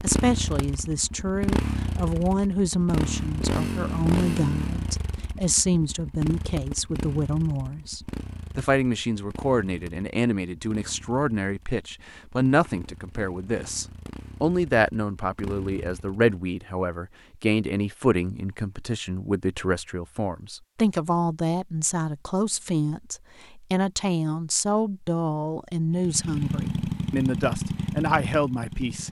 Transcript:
especially is this true of one whose emotions are her only guides, as seems to have been the case with the widow Morris. The fighting machines were coordinated and animated to an extraordinary pitch, but nothing to compare with this. Only that known popularly as the Redweed, however, gained any footing in competition with the terrestrial forms. Think of all that inside a close fence, in a town so dull and news-hungry. In the dust, and I held my peace,